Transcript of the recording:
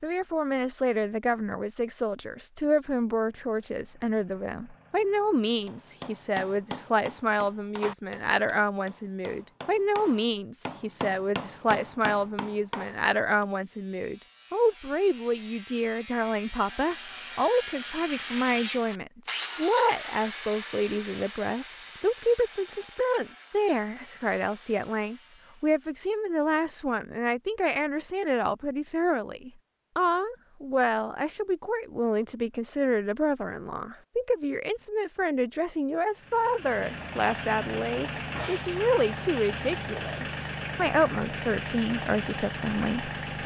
3 or 4 minutes later, the governor with 6 soldiers, 2 of whom bore torches, entered the room. "By no means," he said with a slight smile of amusement at her unwonted mood. "By no means," he said with a slight smile of amusement at her unwonted mood. "Oh, bravely, you dear, darling papa, always contriving for my enjoyment." "What?" asked both ladies in a breath. "Don't keep us in suspense." "There," cried Elsie at length. "We have examined the last one, and I think I understand it all pretty thoroughly." "Ah? Well, I shall be quite willing to be considered a brother-in-law." "Think of your intimate friend addressing you as father," laughed Adelaide. "It's really too ridiculous." "My utmost, Sir King," Archie said firmly.